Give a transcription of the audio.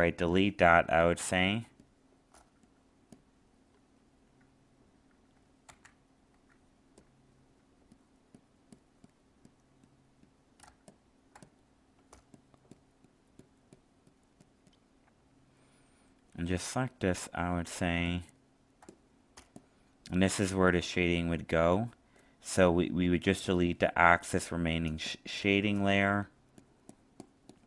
Right, delete that, I would say. And just select this, I would say. And this is where the shading would go. So we would just delete the axis remaining shading layer.